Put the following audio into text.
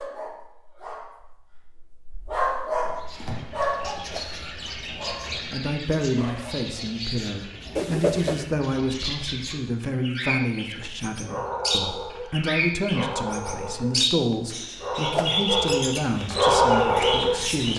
And I bury my face in the pillow, and it is as though I was passing through the very valley of the shadow. And I returned to my place in the stalls, looking hastily around to see what she was